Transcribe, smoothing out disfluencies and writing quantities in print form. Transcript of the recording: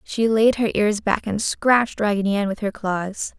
She laid her ears back and scratched Raggedy Ann with her claws.